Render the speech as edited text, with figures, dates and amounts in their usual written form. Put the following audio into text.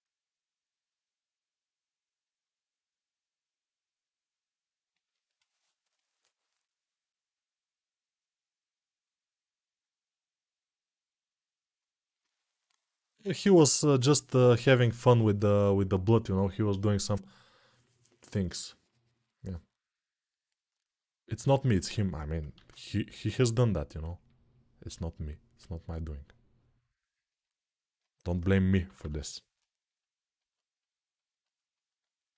He was just having fun with the blood, you know. He was doing some things. Yeah. It's not me, it's him. I mean, he has done that, you know. It's not me. It's not my doing. Don't blame me for this.